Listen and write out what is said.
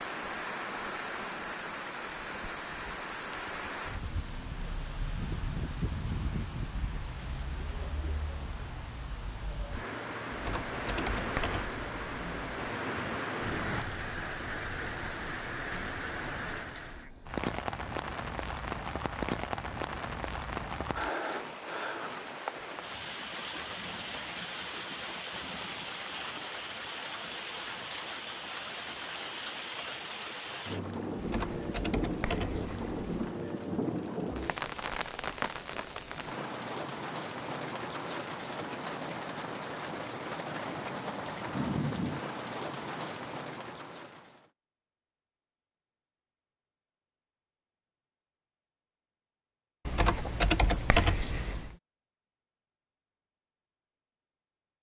(no speech)